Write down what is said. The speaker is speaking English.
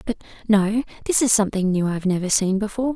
But no, this is something new I've never seen before.